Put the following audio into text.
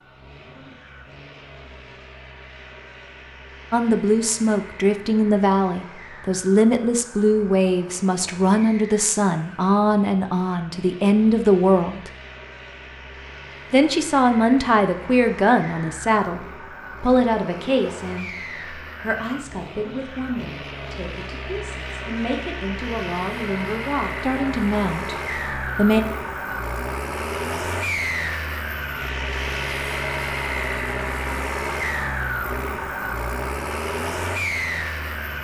On the blue smoke drifting in the valley, those limitless blue waves must run under the sun on and on to the end of the world. Then she saw him untie the queer gun on his saddle, pull it out of a case, and her eyes got big with wonder. Take it to pieces and make it into a long limber rock. Starting to mount, the man